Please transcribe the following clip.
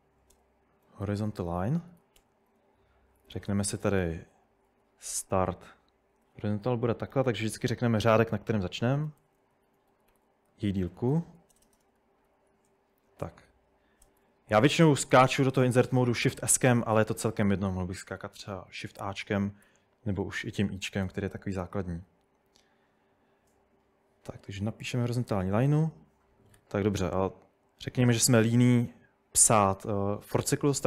Horizontal line. Řekneme si tady start. Horizontal bude takhle, takže vždycky řekneme řádek, na kterém začneme. Její dílku. Tak. Já většinou skáču do toho insert modu Shift S-kem, ale je to celkem jedno. Mohl bych skákat třeba Shift Ačkem, nebo už i tím Ičkem, který je takový základní. Tak, takže napíšeme horizontální lineu. Tak dobře, a řekněme, že jsme líní psát for cyklus,